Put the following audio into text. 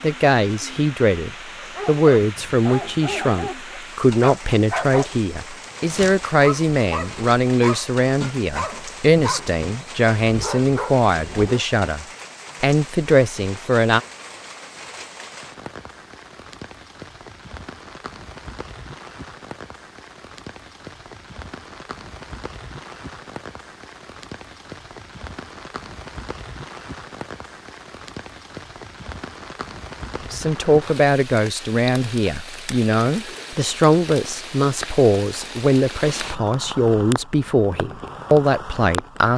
The gaze he dreaded, the words from which he shrunk, could not penetrate here. "Is there a crazy man running loose around here?" Ernestine Johansson inquired with a shudder. "And for dressing for an some talk about a ghost around here, you know." The strongest must pause when the pressed posse yawns before him. All that plate